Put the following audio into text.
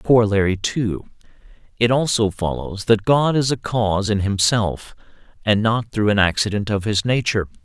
Corollary 2. It also follows that God is a cause in himself, and not through an accident of his nature.